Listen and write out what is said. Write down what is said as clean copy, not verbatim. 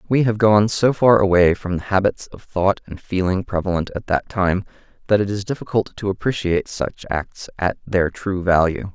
We have gone so far away from the habits of thought and feeling prevalent at that time that it is difficult to appreciate such acts at their true value.